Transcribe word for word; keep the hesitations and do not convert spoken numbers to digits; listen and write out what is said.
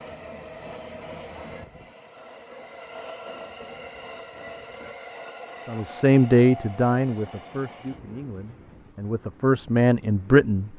On the same day to dine with the first Duke in England, and with the first man in Britain